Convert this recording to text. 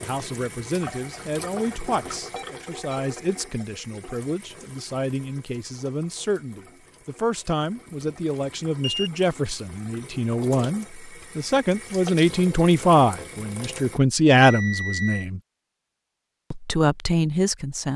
The House of Representatives has only twice exercised its conditional privilege of deciding in cases of uncertainty. The first time was at the election of Mr. Jefferson in 1801. The second was in 1825, when Mr. Quincy Adams was named. To obtain his consent,